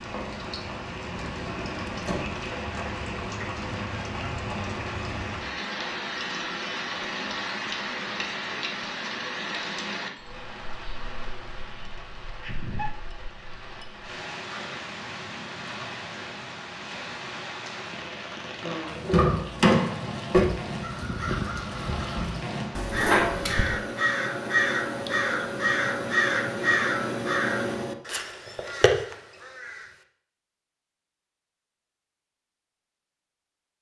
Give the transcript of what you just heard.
(no speech)